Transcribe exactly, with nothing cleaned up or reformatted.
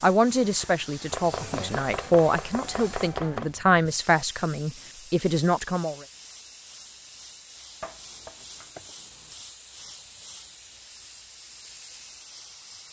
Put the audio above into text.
I wanted especially to talk with you tonight, for I cannot help thinking that the time is fast coming, if it has not come already.